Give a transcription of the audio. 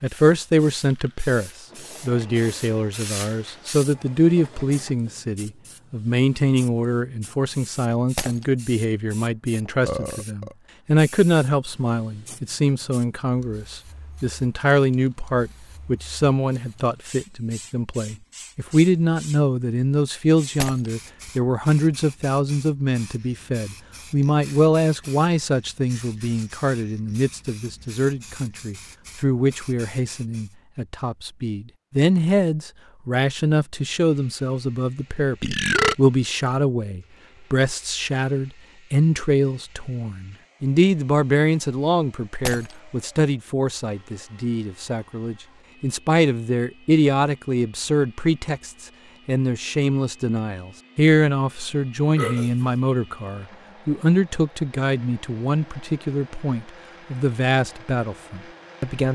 At first they were sent to Paris, those dear sailors of ours, so that the duty of policing the city, of maintaining order, enforcing silence and good behavior might be entrusted to them. And I could not help smiling. It seemed so incongruous, this entirely new part which someone had thought fit to make them play. If we did not know that in those fields yonder there were hundreds of thousands of men to be fed, we might well ask why such things were being carted in the midst of this deserted country through which we are hastening at top speed. Then heads, rash enough to show themselves above the parapet, will be shot away, breasts shattered, entrails torn. Indeed, the barbarians had long prepared with studied foresight this deed of sacrilege, in spite of their idiotically absurd pretexts and their shameless denials. Here an officer joined me in my motor car, who undertook to guide me to one particular point of the vast battlefront. I began